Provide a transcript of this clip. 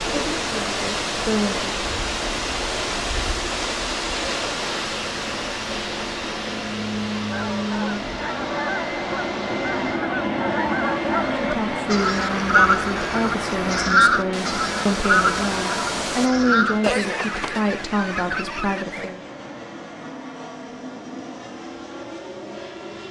servants in the square compared with him, and only enjoyed her to keep a quiet tongue about his private affairs.